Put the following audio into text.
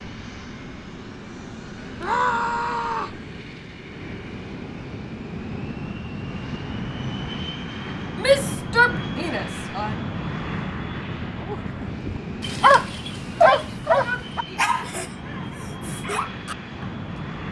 Mr. Penis!